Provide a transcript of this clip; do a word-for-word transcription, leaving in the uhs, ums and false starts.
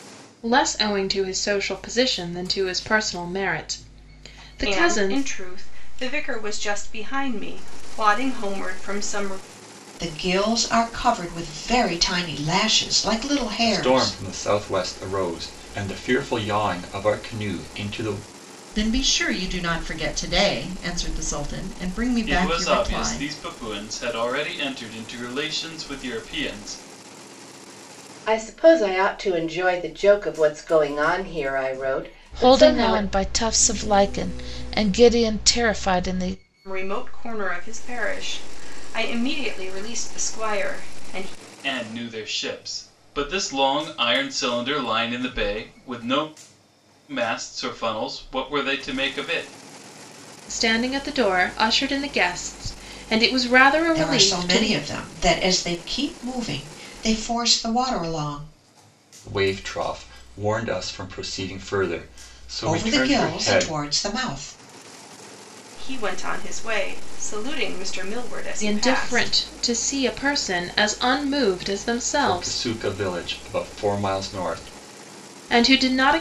less owing to his social position than to his personal merit. The and, cousin, in truth, the vicar was just behind me, plodding homeward from some... The gills are covered with very tiny lashes, like little hairs. A storm from the southwest arose, and the fearful yawing of our canoe into the... Then be sure you do not forget today, answered the Sultan, and bring me back your reply. It was obvious these Papuans had already entered into relations with Europeans. I suppose I ought to enjoy the joke of what's going on here, I wrote. Holding on by tufts of lichen, and Gideon terrified in the remote corner of his parish, I immediately released the squire, and he and knew their ships. But this long iron cylinder lying in the bay, with no masts or funnels, what were they to make of it? Standing at the door, ushered in the guests, and it was rather a relief. There are so many of them that as they keep moving, they force the water along. The wave trough warned us from proceeding further, so over we turned the gills and towards the mouth. He went on his way, saluting Mister Millward as he indifferent passed. To see a person as unmoved as themselves. From Kasuka village, about four miles north, and who did not